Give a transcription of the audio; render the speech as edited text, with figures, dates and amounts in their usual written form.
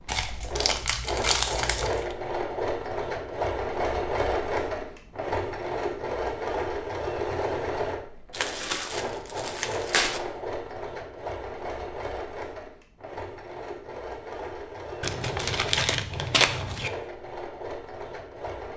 (no speech)